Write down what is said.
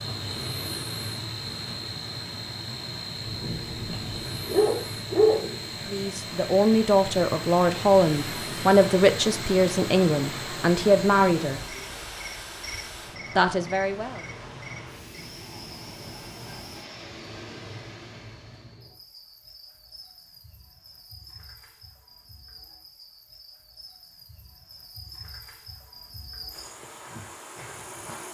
He's the only daughter of Lord Holland, one of the richest peers in England, and he had married her. That is very well.